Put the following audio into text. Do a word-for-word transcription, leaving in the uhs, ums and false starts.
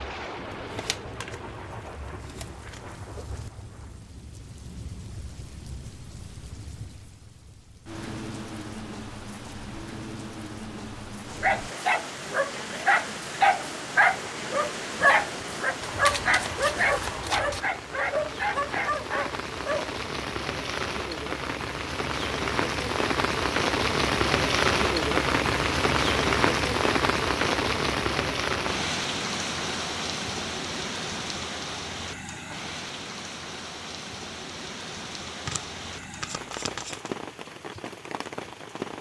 (no speech)